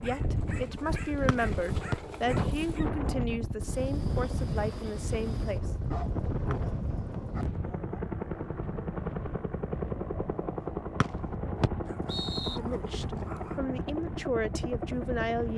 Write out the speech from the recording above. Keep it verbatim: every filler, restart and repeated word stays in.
Yet, it must be remembered that he who continues the same course of life in the same place diminished from the immaturity of juvenile years.